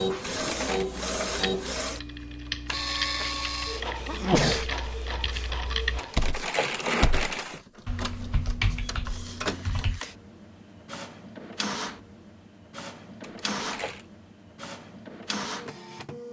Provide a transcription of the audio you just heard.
(no speech)